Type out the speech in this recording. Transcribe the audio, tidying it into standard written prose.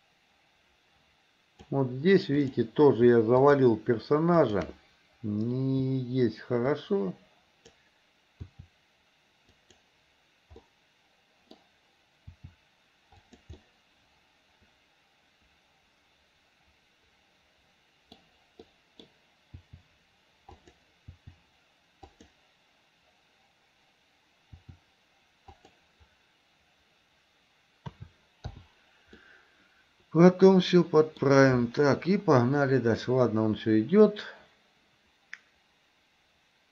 Вот здесь, видите, тоже я завалил персонажа. Не есть хорошо. Потом все подправим. Так, и погнали дальше. Ладно, он все идет.